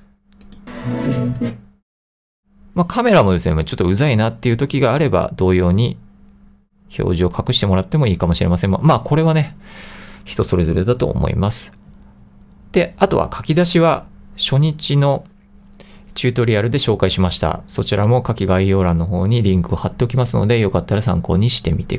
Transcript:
まあ、カメラもですね、ちょっとうざいなっていう時があれば、同様に表示を隠してもらってもいいかもしれません。まあ、これはね、人それぞれだと思います。で、あとは書き出しは初日のチュートリアルで紹介しました。そちらも下記概要欄の方にリンクを貼っておきますので、よかったら参考にしてみて